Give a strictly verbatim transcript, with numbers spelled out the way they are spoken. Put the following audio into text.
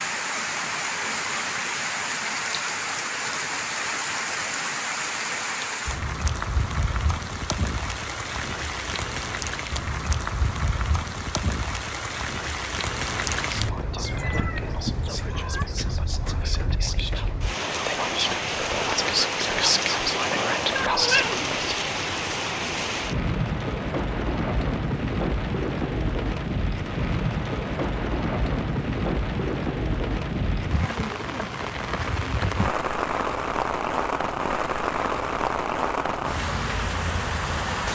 (no speech)